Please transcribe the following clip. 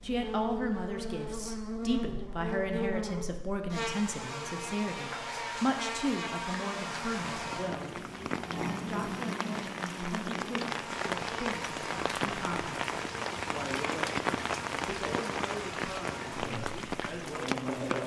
She had all her mother's gifts, deepened by her inheritance of Morgan intensity and sincerity, much too of the Morgan firmness of will.